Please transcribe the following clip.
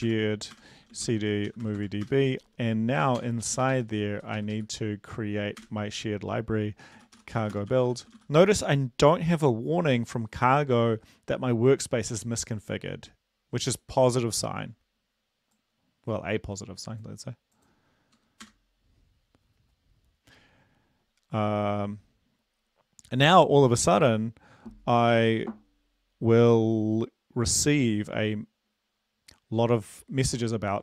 shared CD MovieDB, and now inside there I need to create my shared library cargo build. Notice I don't have a warning from cargo that my workspace is misconfigured, which is positive sign. Well, a positive sign, let's say. And now all of a sudden I will receive a lot of messages about